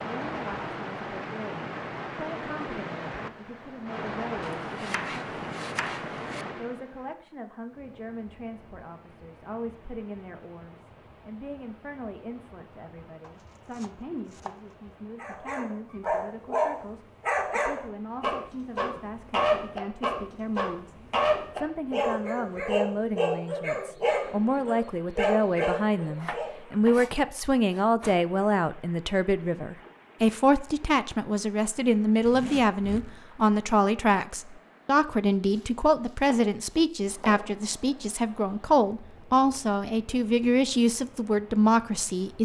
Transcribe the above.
Many waxes were grave, quite accompanying it, if you could have made a railroad even in Texas. There was a collection of hungry German transport officers, always putting in their oars, and being infernally insolent to everybody. Simultaneously with these moves, the counter-moves in political circles, the people in all sections of this vast country began to speak their minds. Something had gone wrong with the unloading arrangements, or more likely with the railway behind them, and we were kept swinging all day well out in the turbid river. A 4th detachment was arrested in the middle of the avenue on the trolley tracks. Awkward indeed to quote the President's speeches after the speeches have grown cold. Also, a too vigorous use of the word democracy